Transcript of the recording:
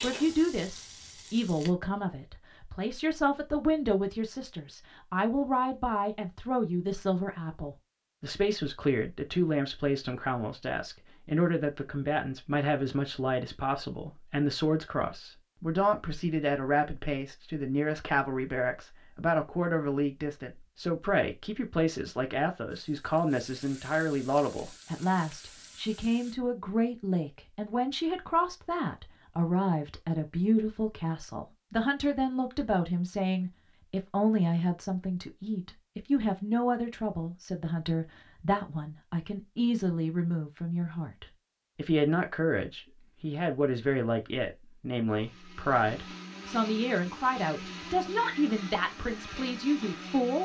For if you do this, evil will come of it. Place yourself at the window with your sisters. I will ride by and throw you the silver apple." The space was cleared, the 2 lamps placed on Cromwell's desk, in order that the combatants might have as much light as possible, and the swords crossed. Mordaunt proceeded at a rapid pace to the nearest cavalry barracks, about a quarter of a league distant. "So pray, keep your places, like Athos, whose calmness is entirely laudable." At last she came to a great lake, and when she had crossed that, arrived at a beautiful castle. The hunter then looked about him, saying, "If only I had something to eat." "If you have no other trouble," said the hunter, "that one I can easily remove from your heart." If he had not courage, he had what is very like it, namely, pride. Saint Mihiel cried out, "Does not even that prince please you, you fool?"